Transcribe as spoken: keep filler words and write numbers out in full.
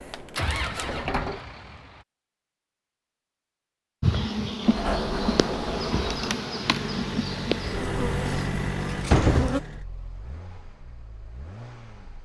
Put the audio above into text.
(no speech)